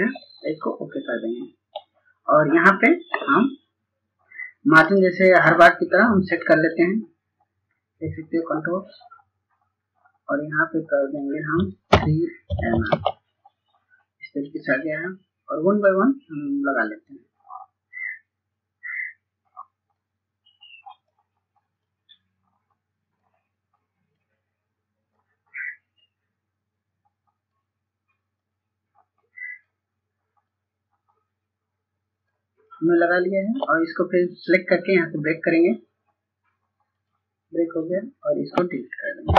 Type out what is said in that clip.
इसको ओके कर देंगे। और यहाँ पे हम मार्जिन जैसे हर बार की तरह हम सेट कर लेते हैं, देख सकते हो कंट्रोल, और यहाँ पे कर देंगे हम 3 mm। इस तरीके से आ गया है और 1 by 1 हम लगा लेते हैं। हमने लगा लिया है और इसको फिर सिलेक्ट करके यहाँ से ब्रेक करेंगे, ब्रेक हो गया और इसको डिलीट कर देंगे।